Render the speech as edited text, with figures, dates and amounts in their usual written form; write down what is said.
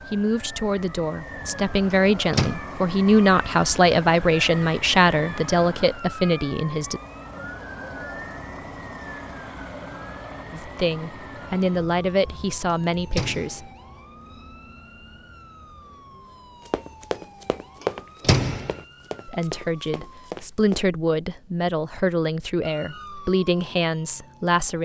He moved toward the door, stepping very gently, for he knew not how slight a vibration might shatter the delicate affinity in his thing, and in the light of it he saw many pictures. And turgid, splintered wood, metal hurtling through air, bleeding hands, lacerated